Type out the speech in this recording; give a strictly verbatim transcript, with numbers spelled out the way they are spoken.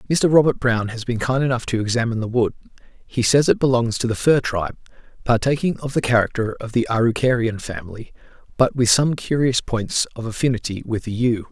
Mister Robert Brown has been kind enough to examine the wood. He says it belongs to the fir tribe, partaking of the character of the Araucarian family, but with some curious points of affinity with the yew.